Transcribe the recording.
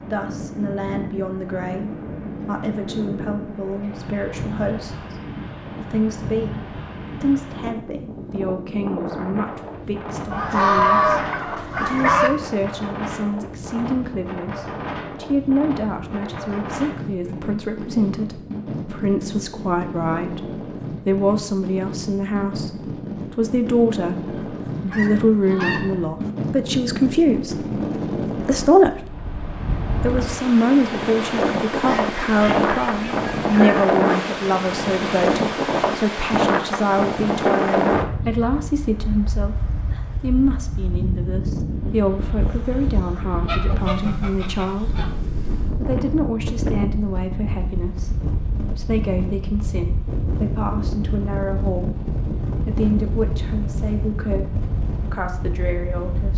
Thus, in a land beyond the grey, our ever too impalpable spiritual hosts of things to be, of things that have been, the old king was much vexed and furious, but he was so certain of his son's exceeding cleverness that he had no doubt matters were exactly as the prince represented. The prince was quite right. There was somebody else in the house. It was their daughter, in her little room up in the loft. But she was confused, astonished. It was some moments before she could recover the power of reply. Never woman had lover so devoted, so passionate as I would be to Orlando. At last he said to himself, there must be an end of this. The old folk were very downhearted at parting from their child, but they did not wish to stand in the way of her happiness, so they gave their consent. They passed into a narrow hall, at the end of which hung a sable curtain across the dreary old house.